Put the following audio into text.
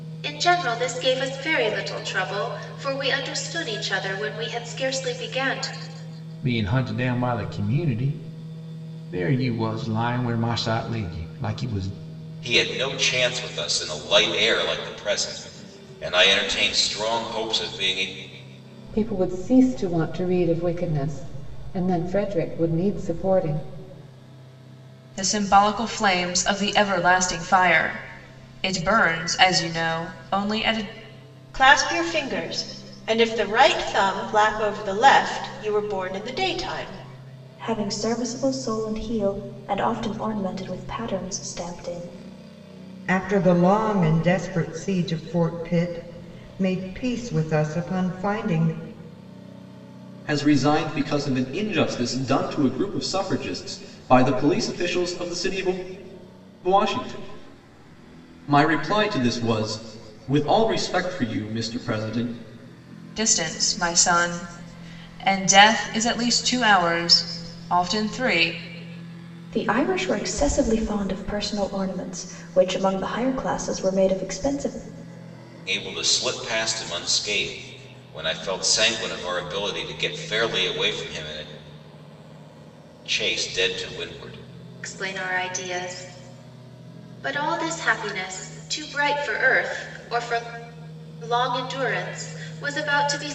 In general, this gave us very little trouble, for we understood each other when we had scarcely began to. Being hunted down by the community, there you was lying where my sight led you, like you was... He had no chance with us in a light air like the present, and I entertained strong hopes of being... People would cease to want to read of wickedness, and then Frederick would need supporting. The symbolical flames of the everlasting fire. It burns, as you know, only at a... Clasp your fingers, and if the right thumb lap over the left, you were born in the daytime. Having serviceable sole and heel, and often ornamented with patterns stamped in. After the long and desperate siege of Fort Pitt, made peace with us upon finding... Has resigned because of an injustice done to a group of suffragists by the police officials of the city of Washington. My reply to this was, with all respect for you, Mr. President... Distance, my son, and death is at least 2 hours, often 3. The Irish were excessively fond of personal ornaments, which among the higher classes were made of expensive... Able to slip past him unscathed, when I felt sanguine of our ability to get fairly away from him in a chase dead to windward. Explain our ideas. But all this happiness, too bright for earth, or for long endurance, was about to be